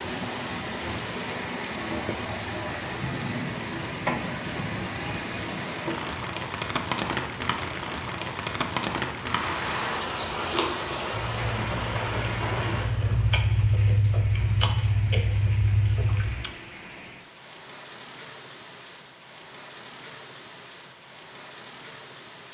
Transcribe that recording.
(no speech)